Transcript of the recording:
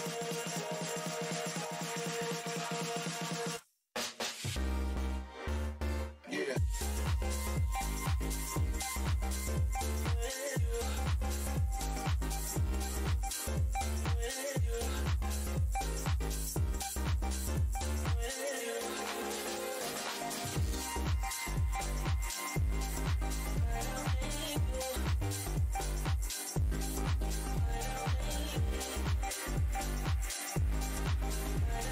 (no speech)